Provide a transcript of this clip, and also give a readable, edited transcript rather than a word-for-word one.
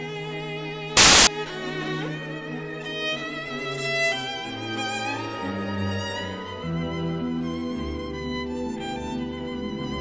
(no speech)